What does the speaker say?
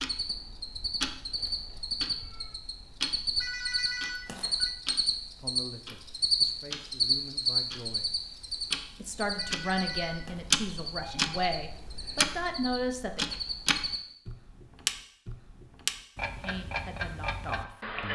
On the liquid, his face illumined by joy. It started to run again in its usual rushing way, but Dot noticed that the paint had been knocked off.